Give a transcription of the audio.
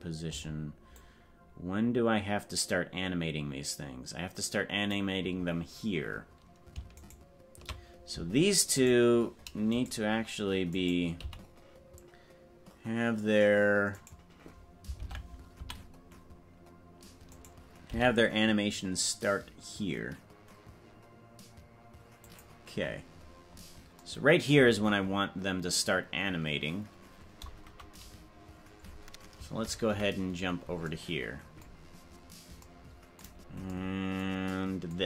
position. When do I have to start animating these things? I have to start animating them here. So these two need to actually have their animations start here. Okay. So right here is when I want them to start animating. So let's go ahead and jump over to here. And